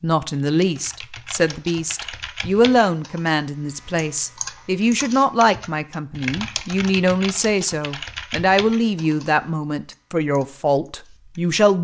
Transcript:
"Not in the least," said the beast. "You alone command in this place. If you should not like my company, you need only say so, and I will leave you that moment. For your fault, you shall